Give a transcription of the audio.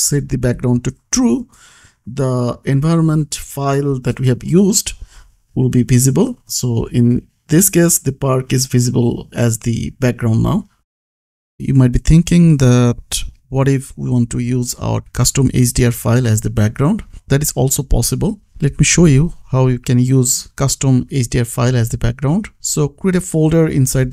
set the background to true, the environment file that we have used will be visible. So in this case, the park is visible as the background now. You might be thinking that what if we want to use our custom HDR file as the background? That is also possible. Let me show you how you can use custom HDR file as the background. So create a folder inside